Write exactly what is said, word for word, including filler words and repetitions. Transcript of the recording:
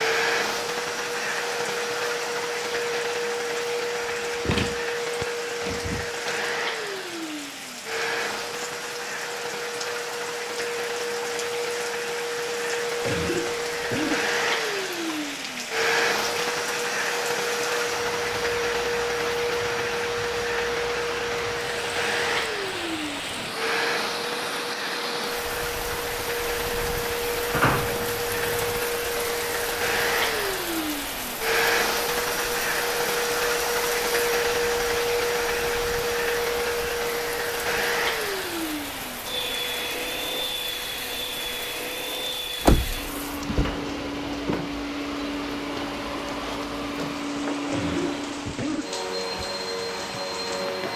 (no speech)